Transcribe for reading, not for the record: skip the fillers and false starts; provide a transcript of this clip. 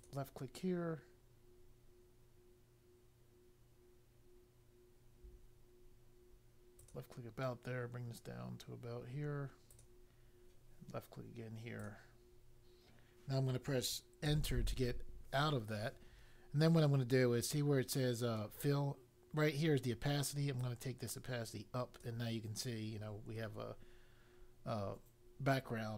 left click here. Left click about there, bring this down to about here. Left click again here. Now I'm going to press enter to get out of that. And then what I'm going to do is see where it says fill. Right here is the opacity. I'm going to take this opacity up, and now you can see, you know, we have a background